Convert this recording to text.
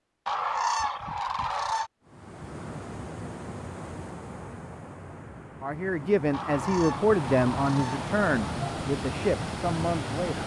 are here given as he reported them on his return with the ship some months later.